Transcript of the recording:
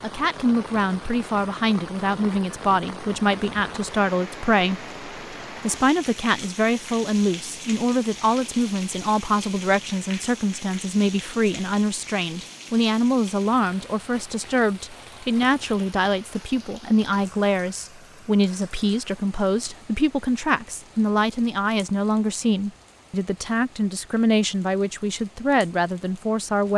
A cat can look round pretty far behind it without moving its body, which might be apt to startle its prey. The spine of the cat is very full and loose, in order that all its movements in all possible directions and circumstances may be free and unrestrained. When the animal is alarmed or first disturbed, it naturally dilates the pupil, and the eye glares. When it is appeased or composed, the pupil contracts, and the light in the eye is no longer seen. The tact and discrimination by which we should thread rather than force our way